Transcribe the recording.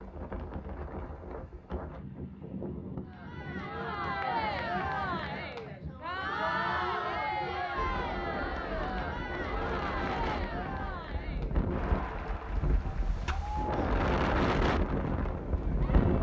(no speech)